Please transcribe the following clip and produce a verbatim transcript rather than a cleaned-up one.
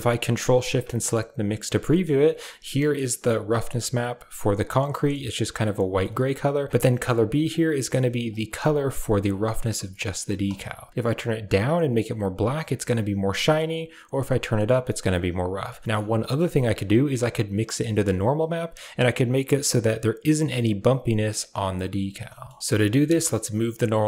If I control shift and select the mix to preview it, here is the roughness map for the concrete. It's just kind of a white gray color, but then color B here is going to be the color for the roughness of just the decal. If I turn it down and make it more black, it's going to be more shiny, or if I turn it up, it's going to be more rough. Now, one other thing I could do is I could mix it into the normal map, and I could make it so that there isn't any bumpiness on the decal. So to do this, let's move the normal